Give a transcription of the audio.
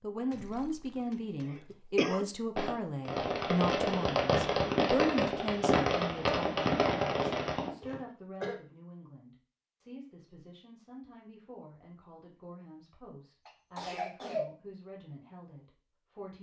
But when the drums began beating, it was to a parley, not to arms. The burning of cancer and the attack on the stirred up the rest of New England, seized this position some time before and called it Gorham's Post, after the colonel whose regiment held it.